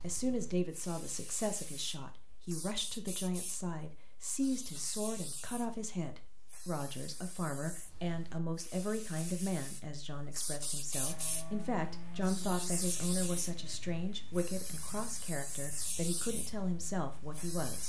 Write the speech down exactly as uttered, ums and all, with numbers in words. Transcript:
As soon as David saw the success of his shot, he rushed to the giant's side, seized his sword, and cut off his head. Rogers, a farmer, and a most every kind of man, as John expressed himself. In fact, John thought that his owner was such a strange, wicked, and cross character that he couldn't tell himself what he was.